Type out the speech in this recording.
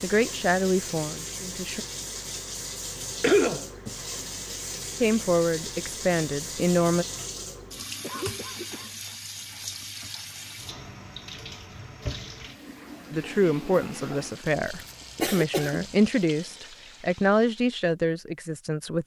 The great shadowy form came forward, expanded, enormous. The true importance of this affair. The commissioner introduced, acknowledged each other's existence with